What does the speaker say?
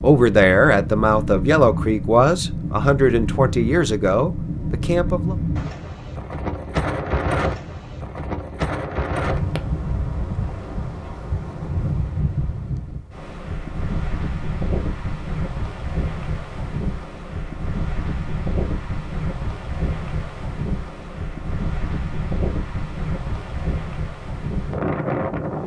Over there at the mouth of Yellow Creek was, 120 years ago, the camp of